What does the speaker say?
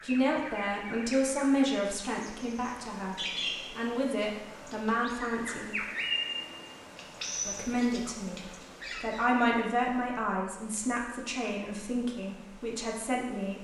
She knelt there until some measure of strength came back to her, and with it the mad fancy recommended to me, that I might avert my eyes and snap the train of thinking which had sent me